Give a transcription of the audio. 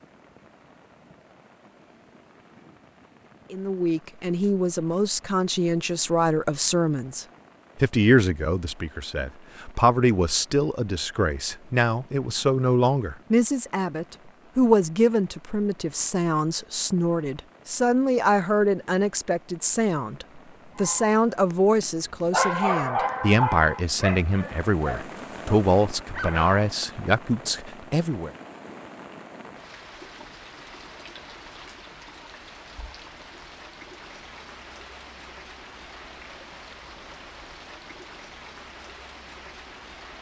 in the week, and he was a most conscientious writer of sermons. 50 years ago, the speaker said, poverty was still a disgrace. Now it was so no longer. Mrs. Abbott, who was given to primitive sounds, snorted. Suddenly I heard an unexpected sound, the sound of voices close at hand. The Empire is sending him everywhere. Tobolsk, Benares, Yakutsk, everywhere.